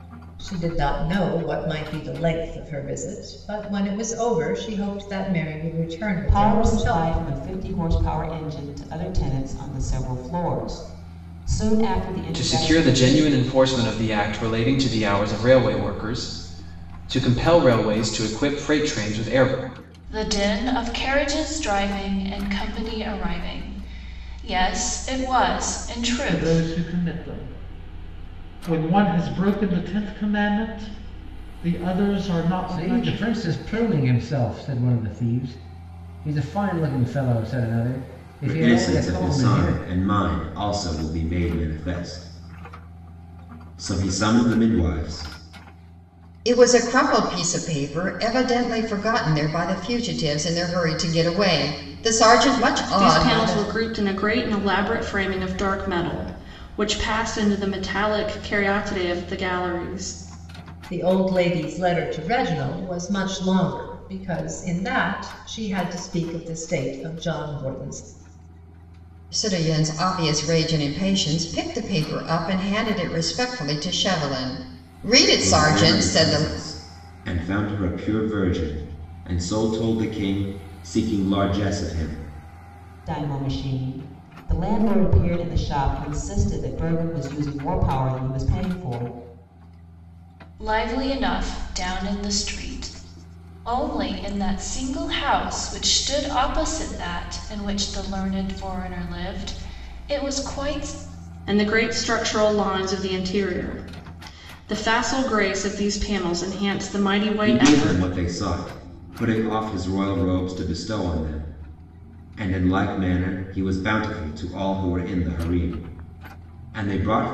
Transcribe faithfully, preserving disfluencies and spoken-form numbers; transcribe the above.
She did not know what might be the length of her visit, but when it was over, she hoped that Mary would return with Power was supplied from a fifty horsepower engine to other tenants on the several floors. Soon after the to secure the genuine enforcement of the act relating to the hours of railway workers, to compel railways to equip freight trains with airwork. The din of carriages driving and company arriving. Yes, it was, in truth. To those who commit them. When one has broken the tenth commandment, the others are not. See, the prince is pruning himself, said one of the thieves. He's a fine-looking fellow, said another. If the innocence of his son and mine also will be made manifest. So he summoned the midwives. It was a crumpled piece of paper, evidently forgotten there by the fugitives in their hurry to get away. The sergeant, much awed. These panels were grouped in a great and elaborate framing of dark metal, which passed into the metallic caryatidae of the galleries. The old lady's letter to Reginald was much longer, because in that she had to speak of the state of John Gordon's. Citoyen's obvious rage and impatience picked the paper up and handed it respectfully to Chauvelin. "Read it, Sergeant," said the... And found her a pure virgin, and so told the king, seeking largesse of him. Dynamo machine. The landlord appeared in the shop and insisted that Bergman was using more power than he was paying for. Lively enough down in the street. Only in that single house which stood opposite that in which the learned foreigner lived, it was quite... And the great structural lines of the interior. The facile grace of these panels enhanced the mighty white effort. He gave them what they sought, putting off his royal robes to bestow on them. And in like manner he was bountiful to all who were in the harem. And they brought